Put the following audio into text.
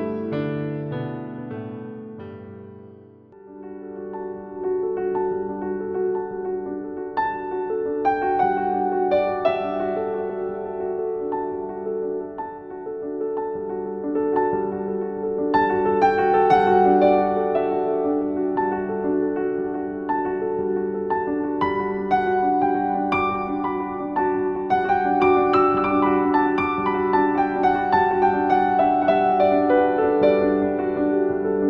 (no speech)